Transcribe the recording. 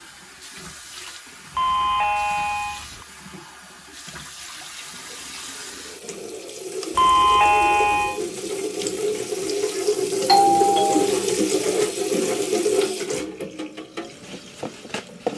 (no speech)